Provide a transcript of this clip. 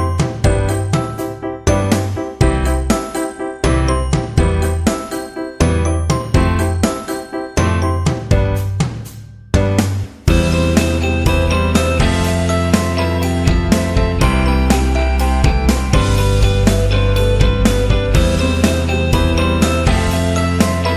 (no speech)